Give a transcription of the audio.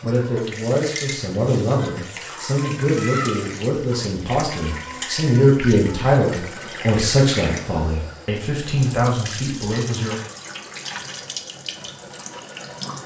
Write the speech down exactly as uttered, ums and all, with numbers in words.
But if it was for some other lover, some good-looking, worthless imposter, some European title, or such-like folly. A fifteen thousand feet below the zero.